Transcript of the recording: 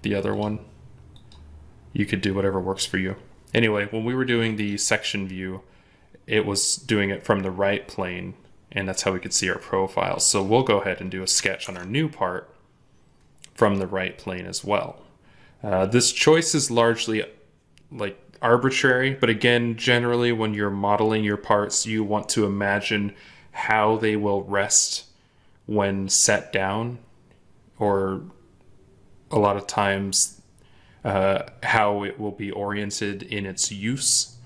the other one. You could do whatever works for you. Anyway, when we were doing the section view, it was doing it from the right plane, and that's how we could see our profiles. So we'll go ahead and do a sketch on our new part from the right plane as well. This choice is largely like arbitrary, but again, generally when you're modeling your parts, you want to imagine how they will rest when set down, or a lot of times how it will be oriented in its use.